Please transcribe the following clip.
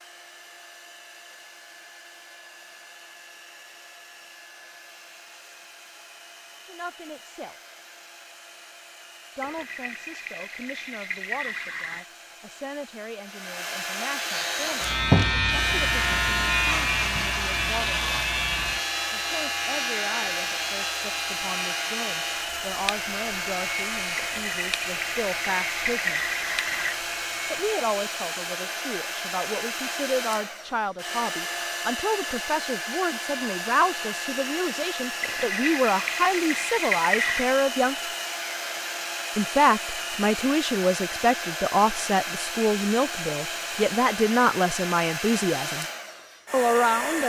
Enough in itself. Donald Francisco, Commissioner of the Water Supply, a Sanitary Engineers International former, accepted a position in the water supply. Of course, every eye was at first fixed upon this dome, where Ozma and Dorothy and Jesus were still fast prisoners. But we had always felt a little foolish about what we considered our childish hobby, until the professor's words suddenly roused us to the realization that we were a highly civilized pair of young... In fact, my tuition was expected to offset the school's milk bill, yet that did not lessen my enthusiasm. All around,